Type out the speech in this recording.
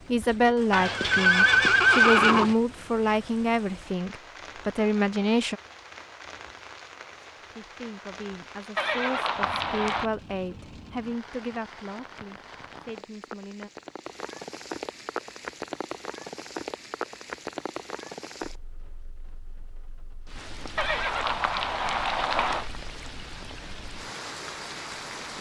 Isabel liked him. She was in the mood for liking everything, but her imagination could think of him as a source of spiritual aid. Having to give up lottery, said Miss Molina.